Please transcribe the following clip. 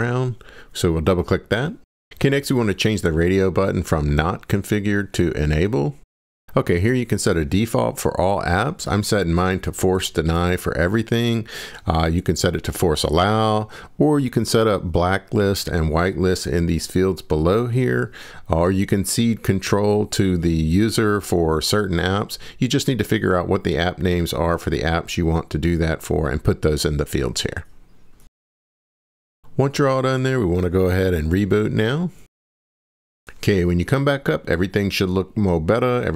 around. So we'll double click that. Okay, next we want to change the radio button from not configured to enable. Okay, here you can set a default for all apps. I'm setting mine to force deny for everything. You can set it to force allow, or you can set up blacklist and whitelist in these fields below here, or you can cede control to the user for certain apps. You just need to figure out what the app names are for the apps you want to do that for and put those in the fields here. Once you're all done there, we want to go ahead and reboot now. Okay, when you come back up, everything should look more better.